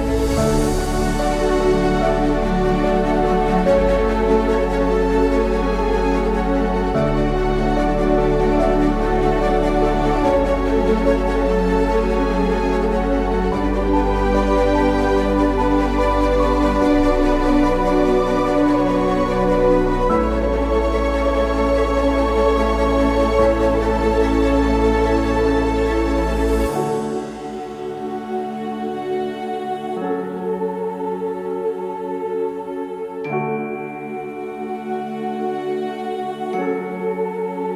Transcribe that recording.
(no speech)